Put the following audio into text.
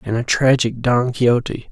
and a tragic Don Quixote.